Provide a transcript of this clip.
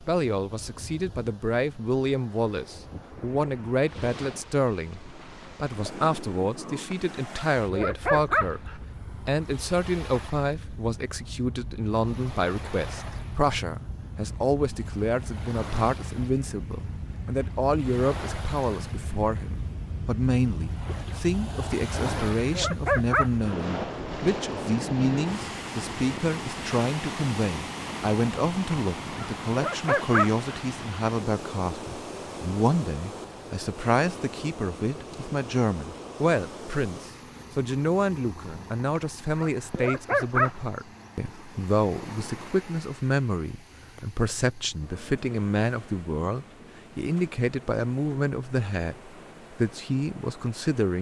Balliol was succeeded by the brave William Wallace, who won a great battle at Stirling, but was afterwards defeated entirely at Falkirk, and in 1305 was executed in London by request. Prussia has always declared that Bonaparte is invincible, and that all Europe is powerless before him. But mainly, think of the exasperation of never knowing which of these meanings the speaker is trying to convey. I went often to look at the collection of curiosities in Heidelberg Castle, and one day I surprised the keeper of it with my German. Well, Prince, so Genoa and Lucca are now just family estates of the Bonaparte. Though, with the quickness of memory and perception befitting a man of the world, he indicated by a movement of the head that he was considering